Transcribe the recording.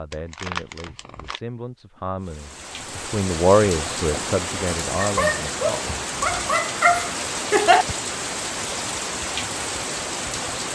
There had been at least the semblance of harmony between the warriors who had subjugated Ireland and Scotland.